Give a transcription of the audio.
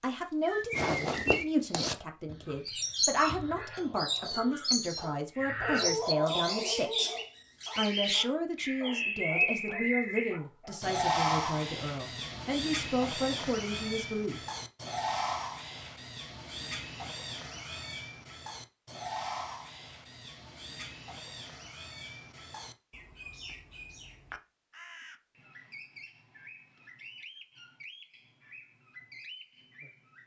I have no desire to be mutinous, Captain Kidd, but I have not embarked upon this enterprise for a pleasure sail down the Styx." "I am as sure that she is dead as that we are living," decisively replied the Earl, and he spoke but according to his belief.